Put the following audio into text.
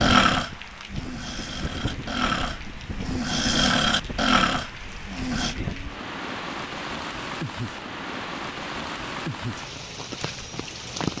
(no speech)